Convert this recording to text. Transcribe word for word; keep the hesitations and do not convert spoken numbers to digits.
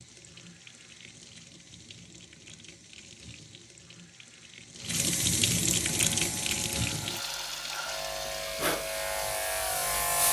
(no speech)